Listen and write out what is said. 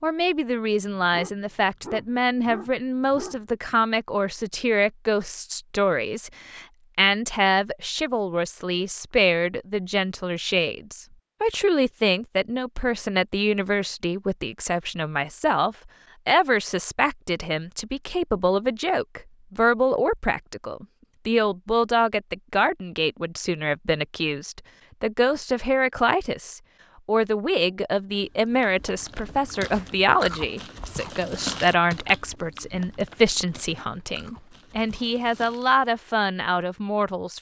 Or maybe the reason lies in the fact that men have written most of the comic or satiric ghost stories and have chivalrously spared the gentler shades. I truly think that no person at the university, with the exception of myself, ever suspected him to be capable of a joke, verbal or practical. The old bulldog at the garden gate would sooner have been accused, the ghost of Heraclitus, or the wig of the emeritus professor of theology, ghosts that aren't experts in efficiency hunting. And he has a lot of fun out of mortals